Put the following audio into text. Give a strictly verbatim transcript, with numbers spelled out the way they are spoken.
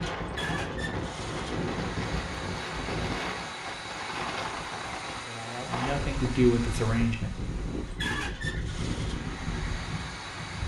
Nothing to do with this arrangement.